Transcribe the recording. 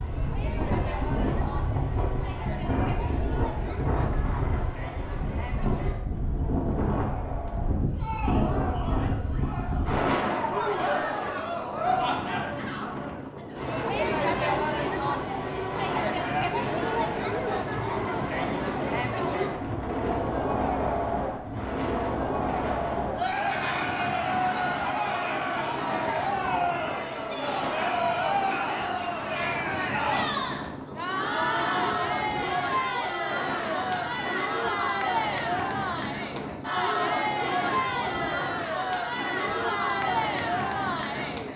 (no speech)